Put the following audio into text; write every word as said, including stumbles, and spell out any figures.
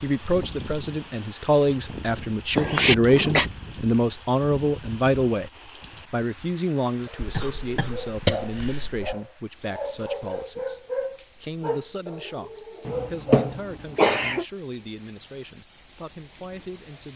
He reproached the President and his colleagues, after mature consideration, in the most honorable and vital way, by refusing longer to associate himself with an administration which backed such policies. Came the sudden shock, because the entire country, and surely the administration, thought him quieted and subdued